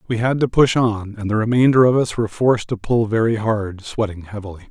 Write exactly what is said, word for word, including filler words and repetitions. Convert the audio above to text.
We had to push on, and the remainder of us were forced to pull very hard, sweating heavily.